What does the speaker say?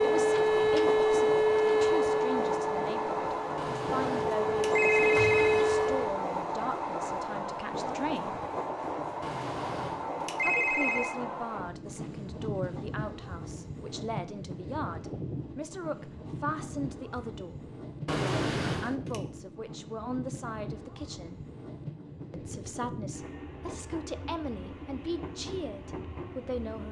It was simply impossible for the two strangers to the neighborhood to find their way to the station in the storm and darkness in time to catch the train. Having previously barred the second door of the outhouse, which led into the yard, Mr. Rook fastened the other door, and bolts of which were on the side of the kitchen. Of sadness, let us go to Emily and be cheered. Would they know her